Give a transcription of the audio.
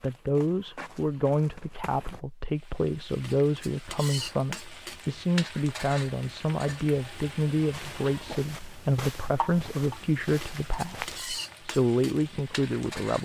that those who are going to the capital take place of those who are coming from it. This seems to be founded on some idea of dignity of the great city, and of the preference of the future to the past, so lately concluded with the rebels.